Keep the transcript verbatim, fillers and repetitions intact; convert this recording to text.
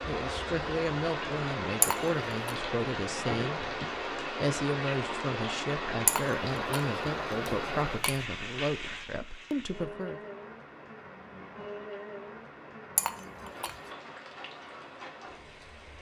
It was strictly a milk run. Major Quartermain was quoted as saying, as he emerged from his ship after an uneventful but propaganda-loaded trip, to prefer.